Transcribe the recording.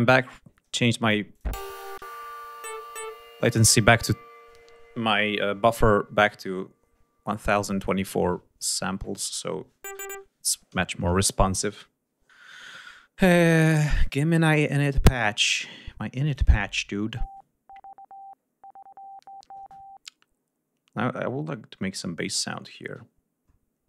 back, change my latency back to my buffer back to 1024 samples, so it's much more responsive. Give me my init patch. My init patch, dude. Now I would like to make some bass sound here.